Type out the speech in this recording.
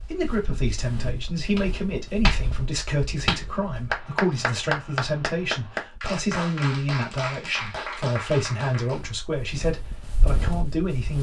In the grip of these temptations, he may commit anything from discourtesy to crime, according to the strength of the temptation, plus his own meaning in that direction. For her face and hands are ultra square, she said, "But I can't do anything